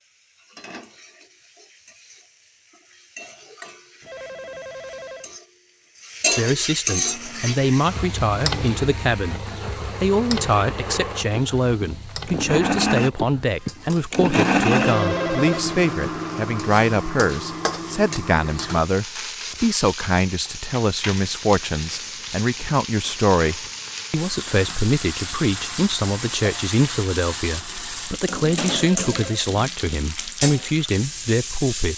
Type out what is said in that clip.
Their assistants, and they might retire into the cabin. They all retired except James Logan, who chose to stay upon deck and was quartered to a gun. Leif's favourite, having dried up hers, said to Ganem's mother, "Be so kind as to tell us your misfortunes and recount your story." He was at first permitted to preach in some of the churches in Philadelphia, but the clergy soon took a dislike to him and refused him their pulpit.